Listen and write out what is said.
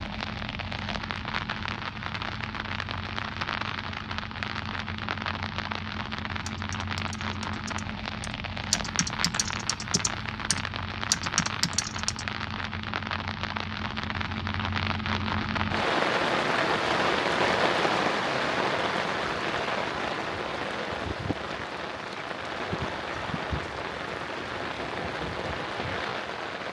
(no speech)